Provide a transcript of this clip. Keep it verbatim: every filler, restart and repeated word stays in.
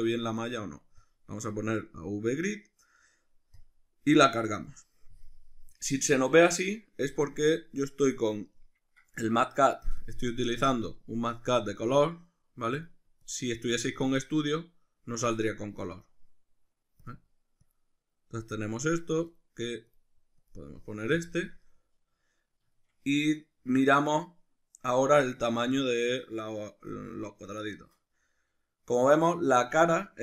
bien la malla o no. Vamos a poner a vgrid y la cargamos. Si se nos ve así es porque yo estoy con el MatCat, estoy utilizando un MatCat de color, ¿vale? Si estuvieseis con Studio no saldría con color, ¿vale? Entonces tenemos esto, que podemos poner este y miramos ahora el tamaño de la, los cuadraditos. Como vemos, la cara